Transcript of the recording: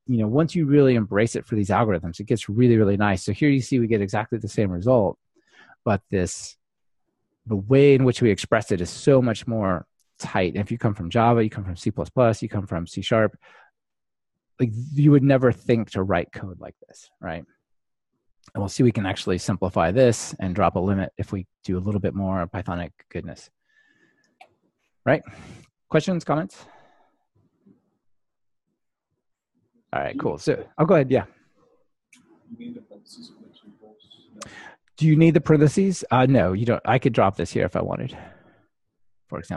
once you really embrace it for these algorithms, it gets really, really nice. So here you see we get exactly the same result, but the way in which we express it is so much more tight. And if you come from Java, you come from C++, you come from C#, like you would never think to write code like this, right? And we'll see we can actually simplify this and drop a limit if we do a little bit more Pythonic goodness. Right? Questions, comments? All right, cool. So I'll go ahead. Yeah. Do you need the parentheses? No, you don't. I could drop this here if I wanted, for example.